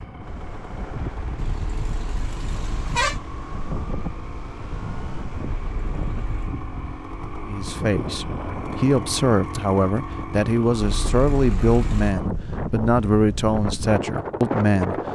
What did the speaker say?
His face. He observed, however, that he was a sturdily built man, but not very tall in stature.